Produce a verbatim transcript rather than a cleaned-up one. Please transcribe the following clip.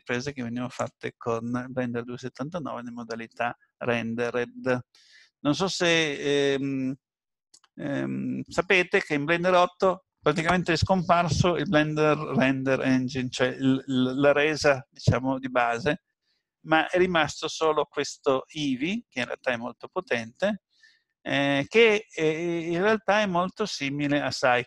imprese che venivano fatte con Blender duecentosettantanove in modalità rendered. Non so se ehm, ehm, sapete che in Blender otto praticamente è scomparso il Blender Render Engine, cioè il, il, la resa, diciamo, di base, ma è rimasto solo questo Eevee, che in realtà è molto potente, eh, che è, in realtà è molto simile a Cycles.